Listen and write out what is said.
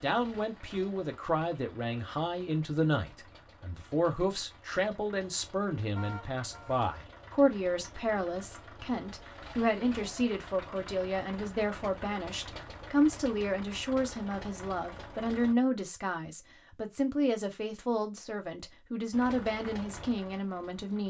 Down went Pew with a cry that rang high into the night, and the 4 hoofs trampled and spurned him and passed by. Courtiers Perillus, Kent, who had interceded for Cordelia and was therefore banished, comes to Lear and assures him of his love, but under no disguise, but simply as a faithful old servant who does not abandon his king in a moment of need.